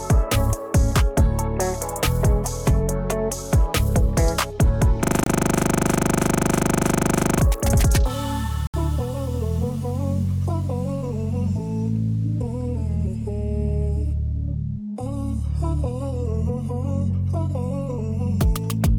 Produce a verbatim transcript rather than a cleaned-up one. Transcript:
(no speech)